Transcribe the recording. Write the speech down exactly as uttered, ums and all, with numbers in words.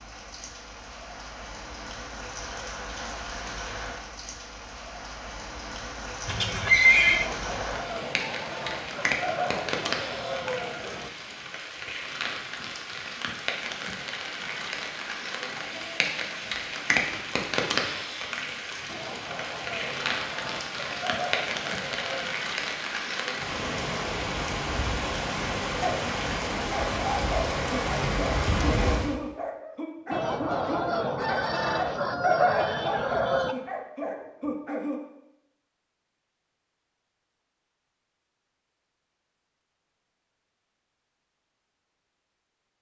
(no speech)